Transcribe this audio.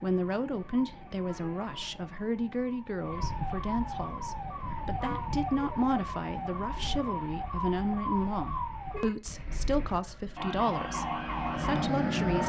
When the road opened, there was a rush of hurdy-gurdy girls for dance halls, but that did not modify the rough chivalry of an unwritten law. Boots still cost $50. Such luxuries